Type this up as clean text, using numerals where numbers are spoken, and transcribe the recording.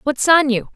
What's on you?